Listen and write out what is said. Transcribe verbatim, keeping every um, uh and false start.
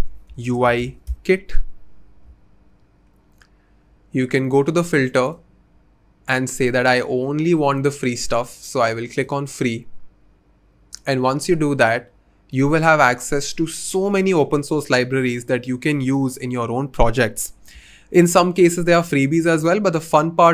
U I kit. You can go to the filter and say that I only want the free stuff. So I will click on free. And once you do that, you will have access to so many open source libraries that you can use in your own projects. In some cases, there are freebies as well, but the fun part